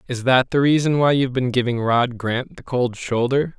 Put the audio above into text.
Is that the reason why you've been giving Rod Grant the cold shoulder?